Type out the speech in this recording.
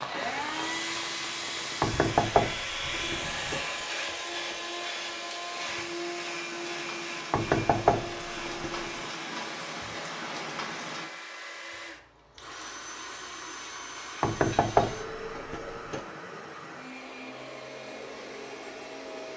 (no speech)